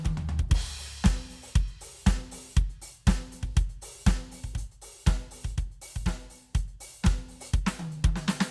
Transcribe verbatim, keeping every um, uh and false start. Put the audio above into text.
(no speech)